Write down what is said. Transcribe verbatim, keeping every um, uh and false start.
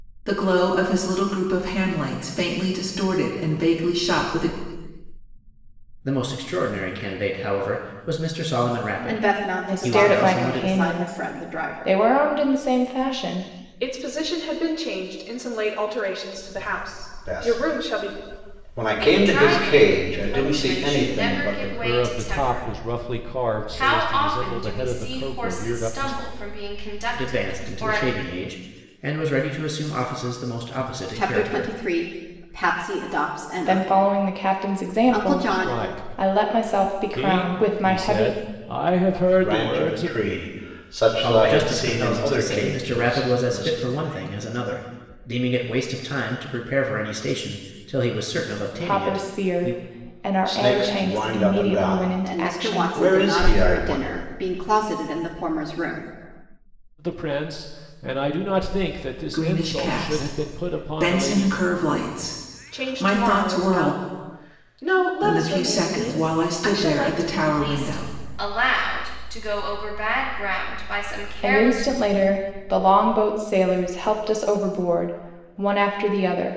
The glow of his little group of handlights, faintly distorted and vaguely shot with a... The most extraordinary candidate, however, was Mister Solomon Rapid. And Beth Mountain stared at my companion in the front, the driver. They were armed in the same fashion. Its position had been changed in some late alterations to the house. Beth. Your room shall be... When I came to his cage, I didn't see anything but the rear of the top was roughly carved so as to resemble the head of the cobra reared up his... advanced into the shaving age, and was ready to assume offices the most opposite in character. Chapter twenty-three. Patsy adopts and... Then following the captain's example, Uncle John, right. I let myself be crowned he, with my heavy... Said, I have heard the words of tree, such as I have seen in other cases. Mister Rapid was as fit for one thing as another, deeming it waste of time to prepare for any station till he was certain of obtaining Popper it. Speared, and our air tanks immediately went into and action. Mister Watson Where did not appear at dinner, being closeted in the former's room. The prince, and I do not think that this Greenish insult cast. should have been put upon Benson curve lights. Changed My thoughts whirled. No, let us in a few seconds while I stood there at the tower window. Allowed to go over bad ground by some careless... An instant later, the longboat sailors helped us overboard, one after the other.